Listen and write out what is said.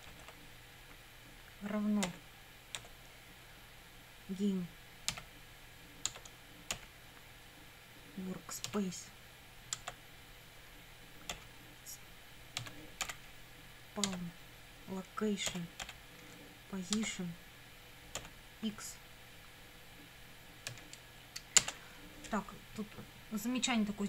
равно Game Workspace Spawn Location Position X. Так, тут замечание такое